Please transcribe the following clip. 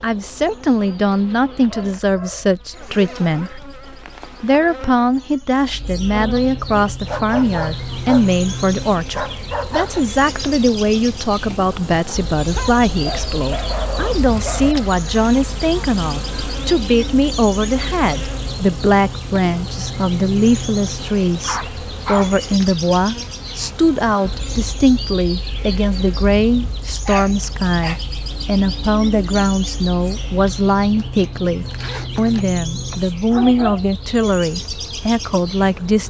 I've certainly done nothing to deserve such treatment." Thereupon he dashed it madly across the farmyard and made for the orchard. "That's exactly the way you talk about Betsy Butterfly," he exploded. "I don't see what Johnny's thinking of, to beat me over the head." The black branches of the leafless trees over in the bois stood out distinctly against the gray storm sky, and upon the ground snow was lying thickly. Now and then the booming of artillery echoed like distant